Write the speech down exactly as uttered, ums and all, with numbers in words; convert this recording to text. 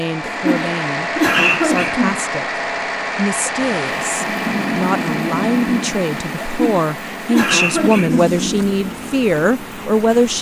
urbane, sarcastic, mysterious, not a line betrayed to the poor, anxious woman, whether she need fear or whether she